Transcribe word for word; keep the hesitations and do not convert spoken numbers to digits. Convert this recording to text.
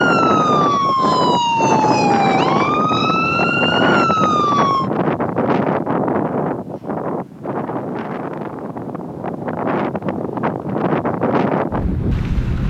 (no speech)